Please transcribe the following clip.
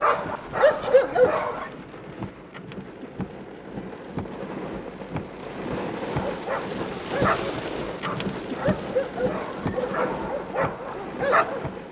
(no speech)